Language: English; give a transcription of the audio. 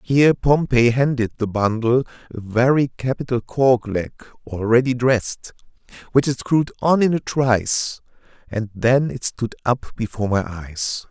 Here Pompey handed the bundle a very capital cork leg, already dressed, which is screwed on in a trice, and then it stood up before my eyes.